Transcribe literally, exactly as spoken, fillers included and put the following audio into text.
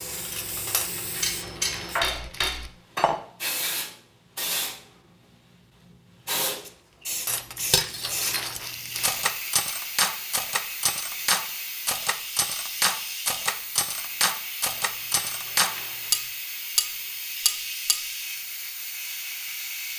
(no speech)